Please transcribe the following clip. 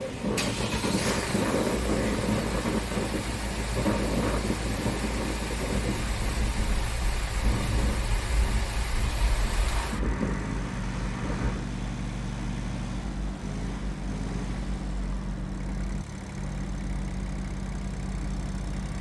(no speech)